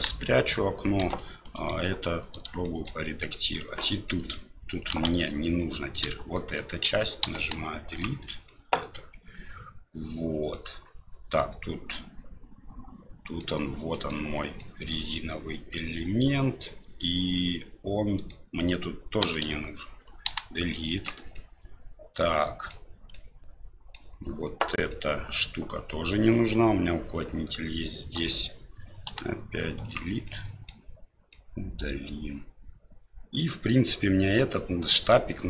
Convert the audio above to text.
спрячу окно, это попробую поредактировать. И тут мне не нужно теперь вот эта часть. Нажимаю Delete. Вот. Так, тут он, вот он мой резиновый элемент. И он мне тут тоже не нужен. Delete. Так. Вот эта штука тоже не нужна. У меня уплотнитель есть здесь. Опять Delete. Удалим. И в принципе мне этот штапик